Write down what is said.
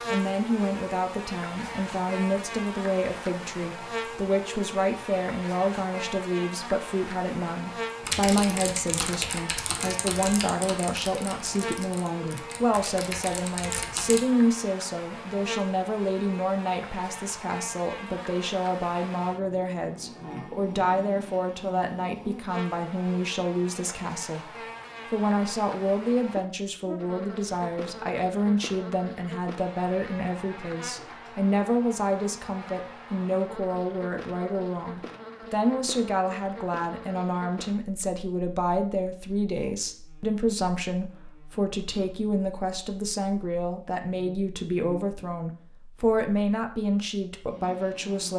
And then he went without the town, and found in the midst of the way a fig tree, the which was right fair and well garnished of leaves, but fruit had it none. By my head, said Tristram, as for one battle thou shalt not seek it no longer. Well, said the 7 knights, sitting ye say so, there shall never lady nor knight pass this castle, but they shall abide maugre their heads, or die therefore till that night be come by whom we shall lose this castle. For when I sought worldly adventures for worldly desires, I ever enchewed them and had the better in every place. And never was I discomfit in no quarrel were it right or wrong. Then was Sir Galahad glad, and unarmed him, and said he would abide there 3 days, in presumption, for to take you in the quest of the Sangreal, that made you to be overthrown. For it may not be encheved but by virtuous